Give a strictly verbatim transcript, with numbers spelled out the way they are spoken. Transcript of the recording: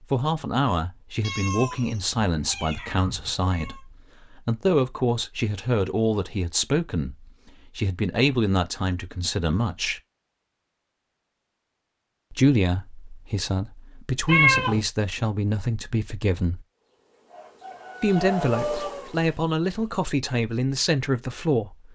For half an hour she had been walking in silence by the Count's side, and though of course she had heard all that he had spoken, she had been able in that time to consider much. "Julia," he said, "between us at least there shall be nothing to be forgiven." The fumed envelope lay upon a little coffee table in the centre of the floor,